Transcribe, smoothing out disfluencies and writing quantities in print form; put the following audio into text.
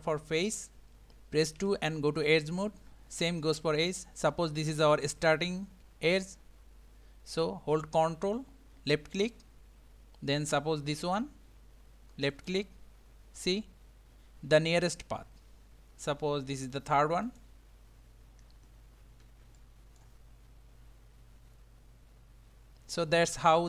For face, press 2 and go to edge mode. Same goes for edge. Suppose this is our starting edge, so hold Ctrl, left click, then suppose this one, left click, see the nearest path. Suppose this is the third one, so that's how